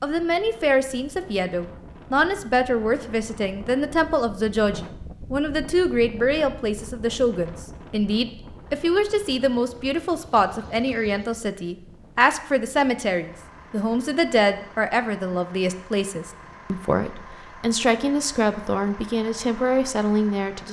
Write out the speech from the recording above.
Of the many fair scenes of Yedo, none is better worth visiting than the Temple of Zojoji, one of the two great burial places of the shoguns. Indeed, if you wish to see the most beautiful spots of any oriental city, ask for the cemeteries. The homes of the dead are ever the loveliest places. For it, and striking the scrub thorn began a temporary settling there to